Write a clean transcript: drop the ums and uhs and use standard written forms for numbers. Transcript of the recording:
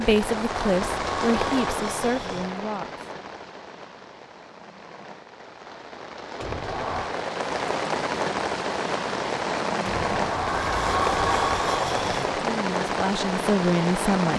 At the base of the cliffs were heaps of surf-worn rocks. Flashing silver in the sunlight.